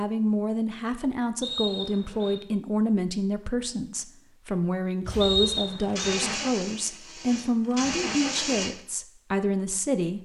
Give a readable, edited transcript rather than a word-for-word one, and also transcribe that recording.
having more than half an ounce of gold employed in ornamenting their persons, from wearing clothes of diverse colors, and from riding in chariots, either in the city